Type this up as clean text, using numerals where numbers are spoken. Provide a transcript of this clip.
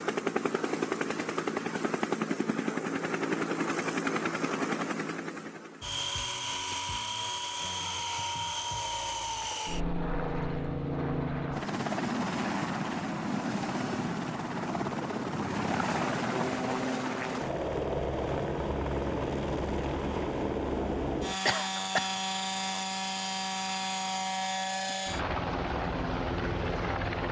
(no speech)